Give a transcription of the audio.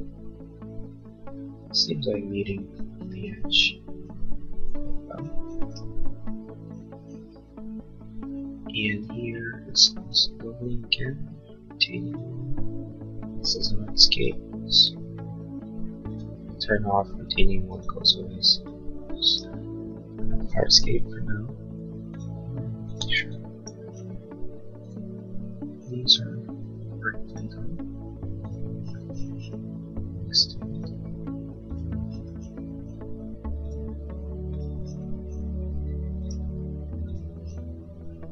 Seems like meeting the edge. And here is also going again. Retaining. This is an escape. So turn off retaining one goes away. So just hardscape for now. Sure. These are perfectly done. Extend.